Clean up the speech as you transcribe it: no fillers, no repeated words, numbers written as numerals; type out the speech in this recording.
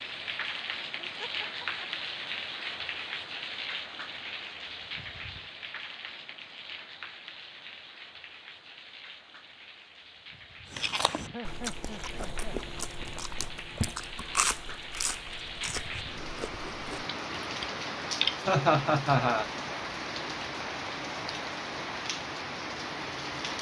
Hahaha.